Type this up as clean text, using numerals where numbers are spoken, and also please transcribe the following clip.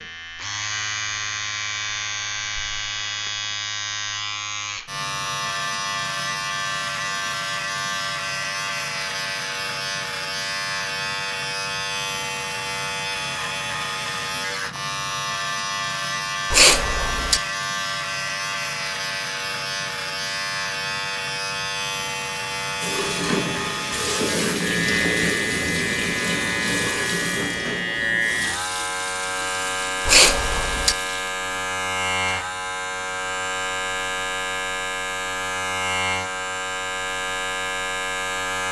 (no speech)